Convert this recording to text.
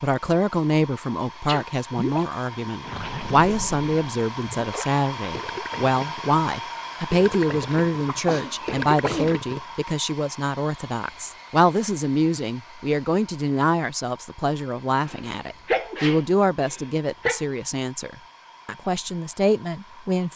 But our clerical neighbor from Oak Park has one more argument. Why is Sunday observed instead of Saturday? Well, why? Hypatia was murdered in church, and by the clergy, because she was not Orthodox. While this is amusing, we are going to deny ourselves the pleasure of laughing at it. We will do our best to give it a serious answer. I question the statement. We